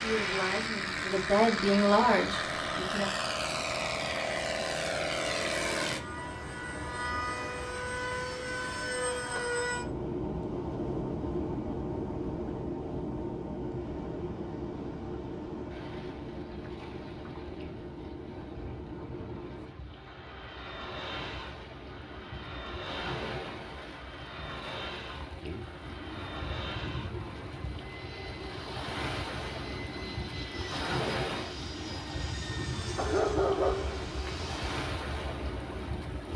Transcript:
Visualizing the bed being large.